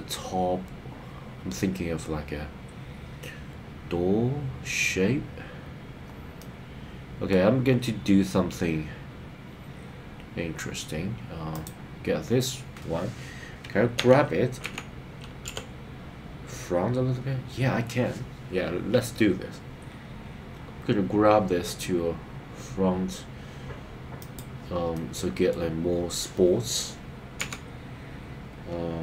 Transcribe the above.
top. I'm thinking of like a door shape. Okay, I'm going to do something interesting. Get this one. Can I grab it? Front a little bit? Yeah, I can. Yeah, let's do this. I'm gonna grab this to a front. So get like more sports.